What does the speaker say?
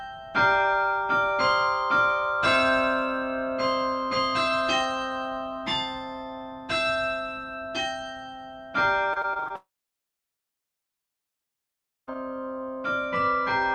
(no speech)